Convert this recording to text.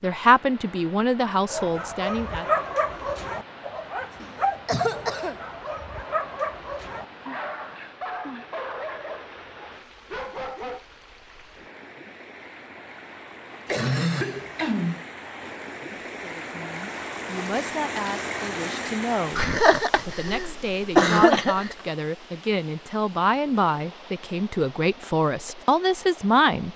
There happened to be one of the households standing at You must not ask or wish to know. But the next day they jogged on together again until by and by they came to a great forest. All this is mine,